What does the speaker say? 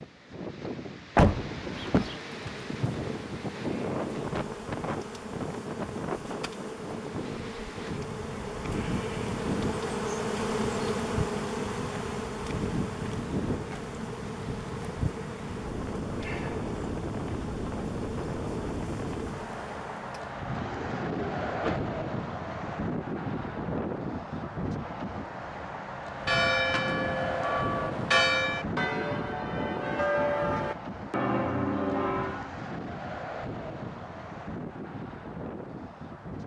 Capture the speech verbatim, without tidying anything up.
(no speech)